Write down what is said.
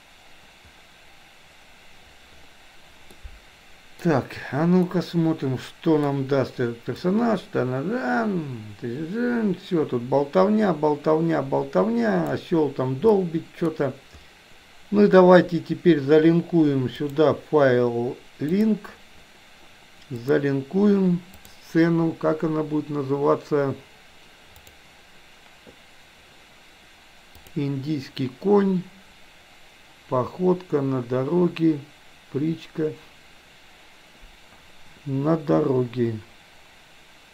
Так, а ну-ка смотрим, что нам даст этот персонаж. Все, тут болтовня, осел там долбит что-то. Ну и давайте теперь залинкуем сюда файл link. Залинкуем сцену, как она будет называться. Индийский конь, походка на дороге, притчка на дороге.